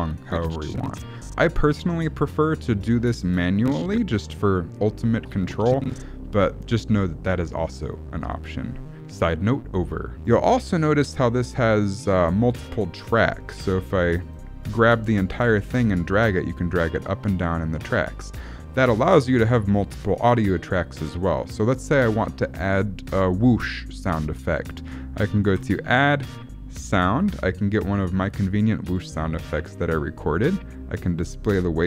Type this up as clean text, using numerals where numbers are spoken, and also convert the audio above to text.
however you want. I personally prefer to do this manually just for ultimate control, but just know that that is also an option. Side note over. You'll also notice how this has multiple tracks. So if I grab the entire thing and drag it, you can drag it up and down in the tracks. That allows you to have multiple audio tracks as well. So let's say I want to add a whoosh sound effect. I can go to add sound. I can get one of my convenient whoosh sound effects that I recorded. I can display the